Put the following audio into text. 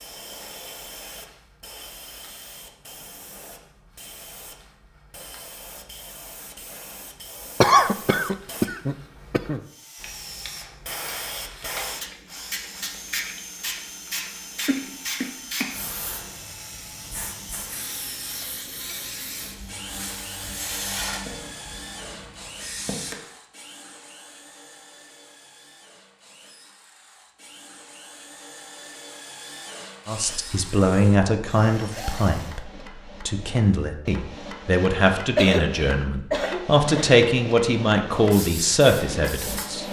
Is blowing at a kind of pipe to kindle it. There would have to be an adjournment after taking what he might call the surface evidence